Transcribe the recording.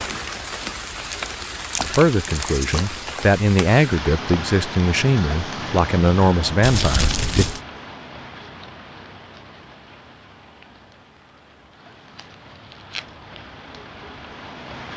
Further conclusion that in the aggregate the existing machinery, like an enormous vampire,